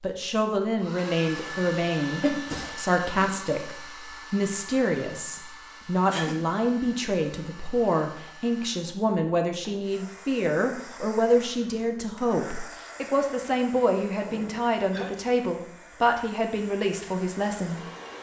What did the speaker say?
But Chauvelin remained sarcastic, mysterious. Not a line betrayed to the poor, anxious woman whether she need fear or whether she dared to hope. It was the same boy who had been tied under the table, but he had been released for his lesson.